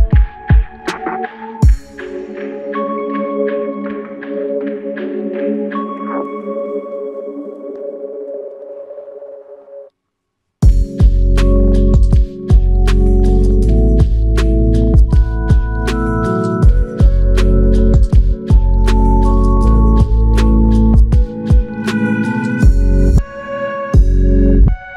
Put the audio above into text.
(no speech)